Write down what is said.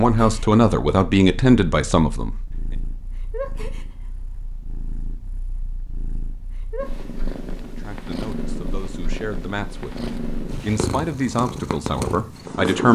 one house to another without being attended by some of them. Attract the notice of those who shared the mats with me. In spite of these obstacles, however, I determined